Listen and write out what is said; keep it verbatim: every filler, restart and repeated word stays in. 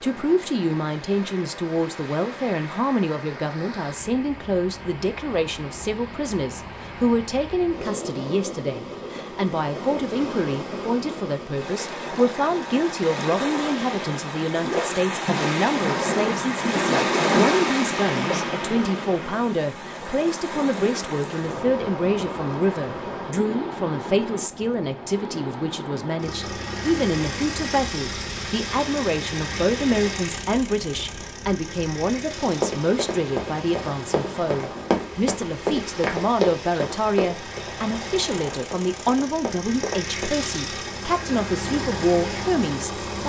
To prove to you my intentions towards the welfare and harmony of your government, I send enclosed the declaration of several prisoners who were taken in custody yesterday, and by a court of inquiry appointed for that purpose, were found guilty of robbing the inhabitants of the United States of a number of slaves and specie. One of these guns, a twenty-four pounder, placed upon the breastwork in the third embrasure from the river, drew, from the fatal skill and activity with which it was managed, even in the heat of battle, the admiration of both Americans and British, and became one of the points most dreaded by the advancing foe. Mister Lafitte, the commander of Barataria, an official letter from the Honorable W H Percy, captain of the sloop of war Hermes,